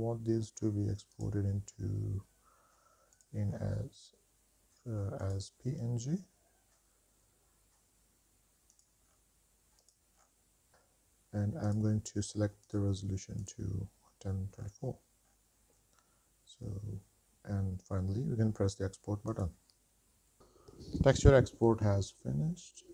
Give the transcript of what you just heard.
want these to be exported as PNG. And I'm going to select the resolution to 1024. And finally we can press the export button. Texture export has finished.